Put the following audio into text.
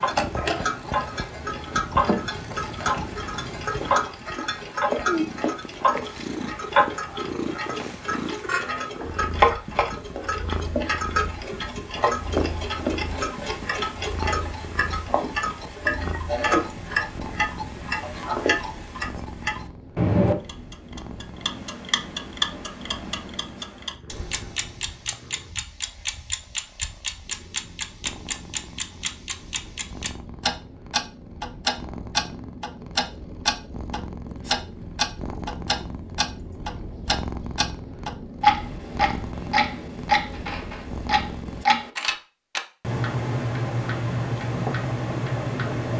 (no speech)